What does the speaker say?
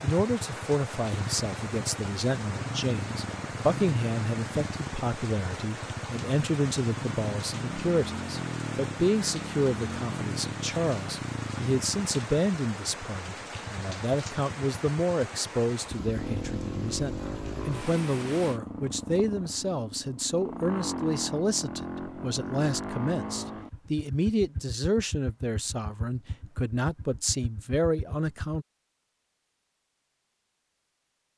In order to fortify himself against the resentment of James, Buckingham had affected popularity and entered into the cabals of the Puritans, but being secure of the confidence of Charles, he had since abandoned this party, and on that account was the more exposed to their hatred and resentment. And when the war, which they themselves had so earnestly solicited, was at last commenced, the immediate desertion of their sovereign could not but seem very unaccountable.